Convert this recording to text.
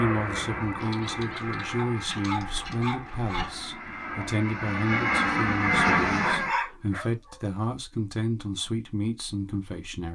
Meanwhile, the seven queens lived a luxurious in a splendid palace, attended by hundreds of female slaves, and fed to their heart's content on sweet meats and confectionery.